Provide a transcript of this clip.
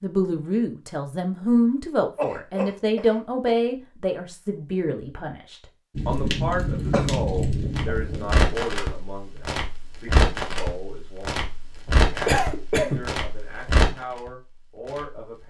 The Boolaroo tells them whom to vote for, and if they don't obey, they are severely punished. On the part of the soul, there is not order among them, because the soul is one. Neither of an active power or of a